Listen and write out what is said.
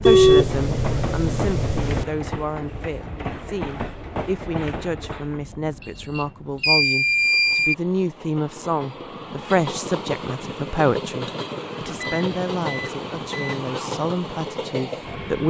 Socialism and the sympathy with those who are unfit seem, if we may judge from Miss Nesbit's remarkable volume, to be the new theme of song, the fresh subject matter for poetry, to spend their lives in uttering those solemn platitudes that